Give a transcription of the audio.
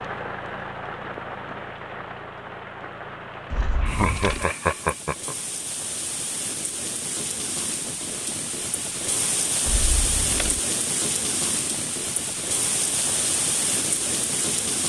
(no speech)